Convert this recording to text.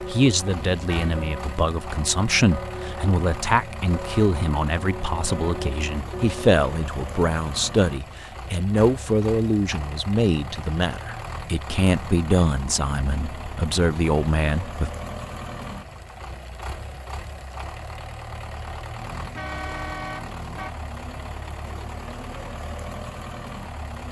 He is the deadly enemy of the bug of consumption, and will attack and kill him on every possible occasion. He fell into a brown study, and no further allusion was made to the matter. It can't be done, Simon, observed the old man with